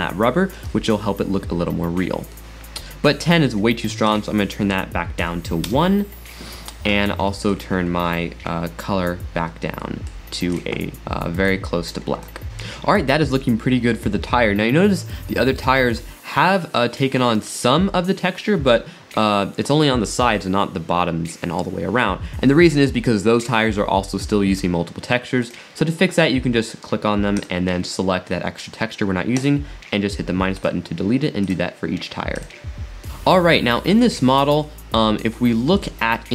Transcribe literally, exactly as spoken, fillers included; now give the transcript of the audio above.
matte rubber, which will help it look a little more real. But ten is way too strong, so I'm gonna turn that back down to one, and also turn my uh, color back down to a uh, very close to black. All right, that is looking pretty good for the tire. Now you notice the other tires have uh, taken on some of the texture, but uh, it's only on the sides and not the bottoms and all the way around. And the reason is because those tires are also still using multiple textures. So to fix that, you can just click on them and then select that extra texture we're not using and just hit the minus button to delete it, and do that for each tire. All right, now in this model, um, if we look at